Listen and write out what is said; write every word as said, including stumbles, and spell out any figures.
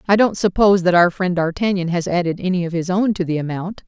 I don't suppose that our friend D'Artagnan has added any of his own to the amount.